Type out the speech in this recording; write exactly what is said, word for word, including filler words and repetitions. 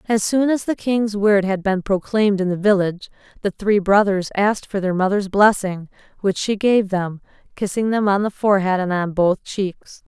As soon as the king's word had been proclaimed in the village, the three brothers asked for their mother's blessing, which she gave them, kissing them on the forehead and on both cheeks.